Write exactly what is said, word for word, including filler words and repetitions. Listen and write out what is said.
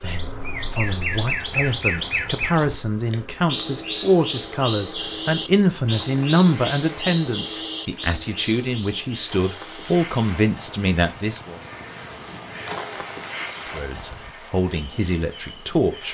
Then follow white elephants, caparisoned in countless gorgeous colours and infinite in number and attendance. The attitude in which he stood all convinced me that this was Rhodes, holding his electric torch